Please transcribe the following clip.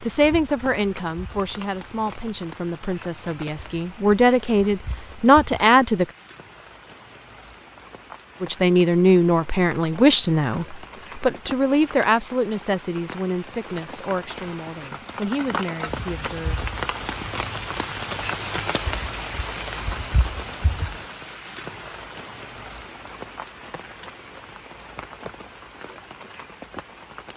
The savings of her income, for she had a small pension from the Princess Sobieski, were dedicated not to add to the which they neither knew nor apparently wished to know, but to relieve their absolute necessities when in sickness or extreme old age. When he was married, he observed,